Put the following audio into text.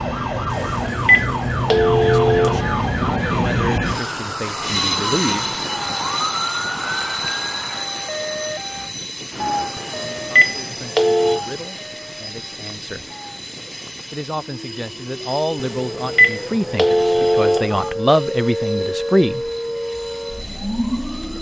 Next question, not whether the Christian faith can be believed, positive principle riddle and its answer. It is often suggested that all liberals ought to be free thinkers because they ought to love everything that is free.